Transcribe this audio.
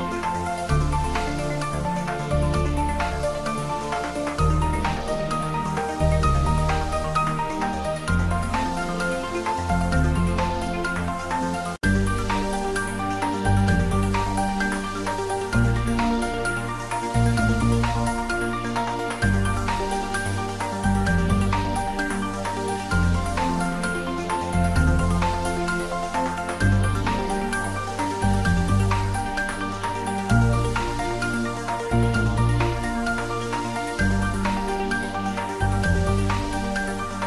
(no speech)